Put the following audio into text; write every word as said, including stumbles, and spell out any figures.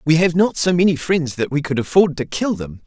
We have not so many friends that we could afford to kill them.